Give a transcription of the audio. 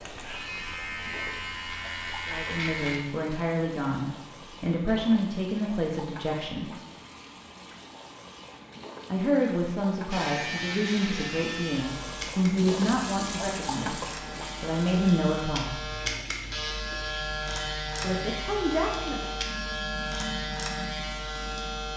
Pride and misery were entirely gone, and depression had taken the place of dejection. I heard with some surprise his allusion to the great being, whom he was not wont to recognize, but I made him no reply. So it's coming down.